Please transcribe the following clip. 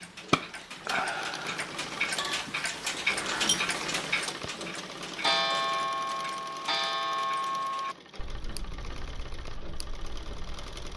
(no speech)